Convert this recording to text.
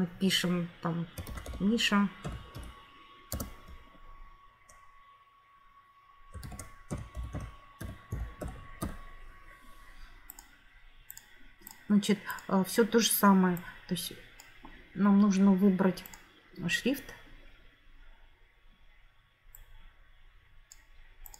пишем там Миша. Значит, все то же самое. То есть нам нужно выбрать шрифт.